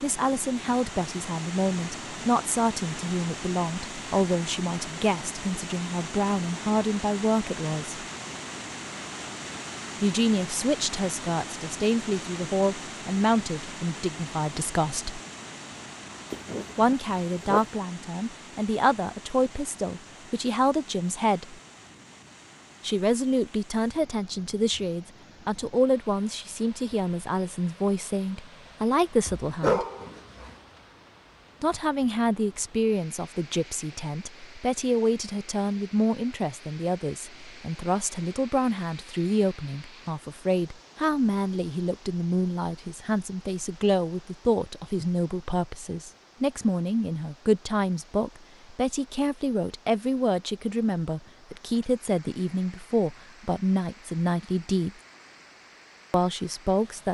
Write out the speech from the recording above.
Miss Allison held Betty's hand a moment, not certain to whom it belonged, although she might have guessed, considering how brown and hardened by work it was. Eugenia switched her skirts disdainfully through the hall and mounted in dignified disgust. One carried a dark lantern and the other a toy pistol, which he held at Jim's head. She resolutely turned her attention to the shades, until all at once she seemed to hear Miss Allison's voice saying, "I like this little hand." Not having had the experience of the gypsy tent, Betty awaited her turn with more interest than the others, and thrust her little brown hand through the opening, half afraid. How manly he looked in the moonlight, his handsome face aglow with the thought of his noble purposes. Next morning, in her Good Times book, Betty carefully wrote every word she could remember that Keith had said the evening before about knights and knightly deeds. While she spoke,